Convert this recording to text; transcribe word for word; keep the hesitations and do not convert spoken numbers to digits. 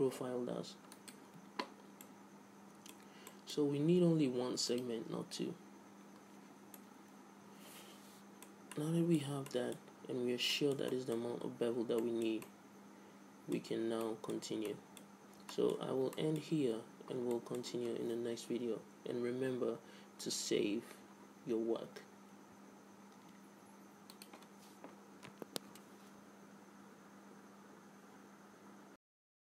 profile does. So we need only one segment, not two. Now that we have that and we are sure that is the amount of bevel that we need, we can now continue. So I will end here and we'll continue in the next video. And remember to save your work.